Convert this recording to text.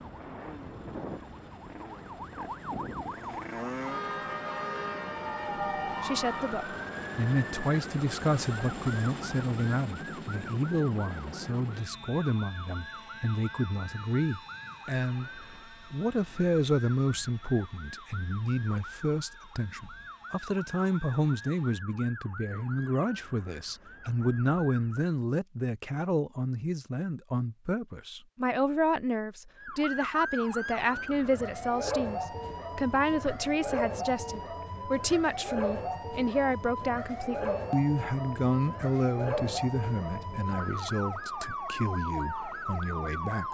She shut the book. They met twice to discuss it, but could not settle the matter. The evil one sowed discord among them, and they could not agree. And what affairs are the most important and need my first attention? After a time, Pahom's neighbors began to bear him a grudge for this, and would now and then let their cattle on his land on purpose. My overwrought nerves, due to the happenings at that afternoon visit at Celestine's, combined with what Teresa had suggested, were too much for me, and here I broke down completely. You had gone alone to see the hermit, and I resolved to kill you on your way back.